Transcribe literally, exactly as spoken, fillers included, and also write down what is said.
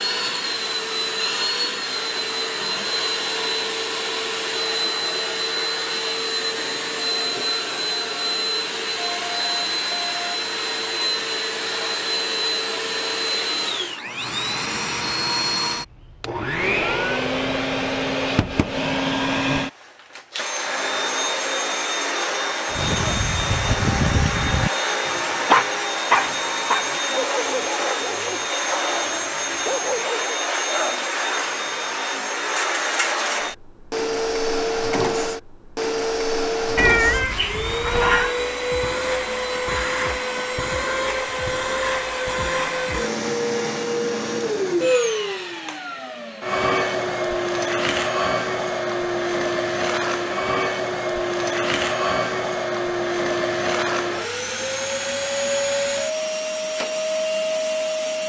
(no speech)